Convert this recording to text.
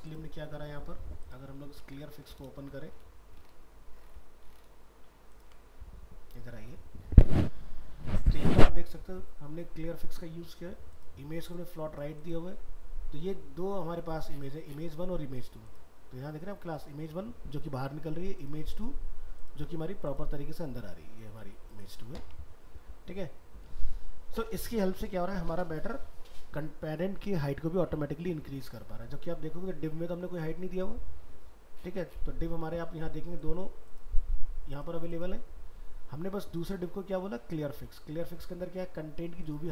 इसलिए हमने क्या करा यहाँ पर, अगर हम लोग क्लियर फिक्स को ओपन करें, इधर आइए, तो यहाँ आप देख सकते हो हमने क्लियर फिक्स का यूज़ किया। इमेज को हमने फ्लॉट राइट दिया हुआ है, तो ये दो हमारे पास इमेज है, इमेज 1 और इमेज 2। तो यहाँ देख रहे हैं आप क्लास इमेज 1 जो कि बाहर निकल रही है, इमेज 2 जो कि हमारी प्रॉपर तरीके से अंदर आ रही है, ये हमारी इमेज 2 है, ठीक है। सो इसकी हेल्प से क्या हो रहा है, हमारा मैटर कंपेरेंट की हाइट को भी ऑटोमेटिकली इंक्रीज कर पा रहा है। जबकि आप देखोगे डिव में तो हमने कोई हाइट नहीं दिया हुआ, ठीक है। तो डिव हमारे आप यहाँ देखेंगे दोनों यहाँ पर अवेलेबल है। हमने बस दूसरे डिव को क्या बोला, क्लियर फिक्स। क्लियर फिक्स के अंदर क्या है, कंटेंट की जो भी